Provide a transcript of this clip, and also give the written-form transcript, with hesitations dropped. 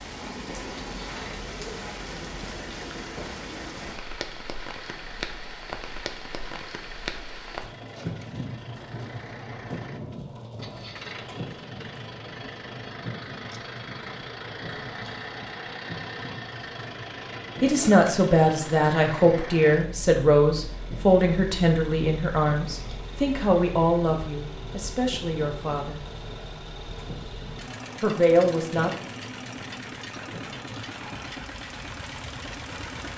"It is not so bad as that, I hope, dear," said Rose, folding her tenderly in her arms. "Think how we all love you, especially your father." Her veil was not